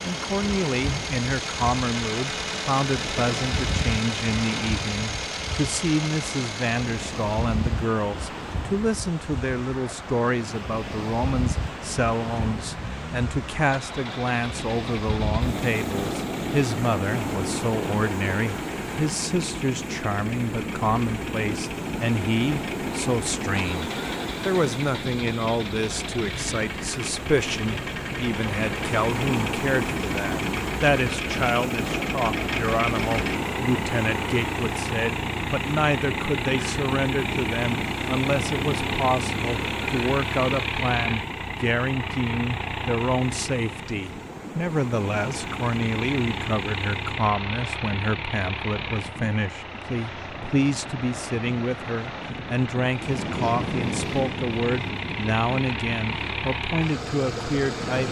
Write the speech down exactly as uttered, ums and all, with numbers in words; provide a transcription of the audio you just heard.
and Cornélie, in her calmer mood, found it pleasant to change in the evening, to see Missus van der Staal and the girls, to listen to their little stories about the Romans' salons, and to cast a glance over the long tables. His mother was so ordinary, his sisters charming but commonplace, and he so strange. There was nothing in all this to excite suspicion, even had Calhoun cared for that. That is childish talk, Geronimo, Lieutenant Gatewood said, but neither could they surrender to them unless it was possible to work out a plan guaranteeing their own safety. Nevertheless, Cornélie recovered her calmness when her pamphlet was finished, pleased to be sitting with her, and drank his coffee and spoke a word now and again, or pointed to a queer type